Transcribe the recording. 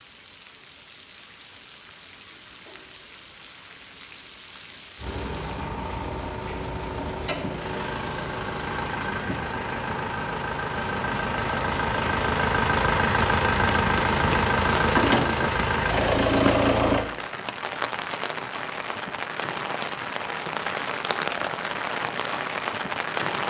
(no speech)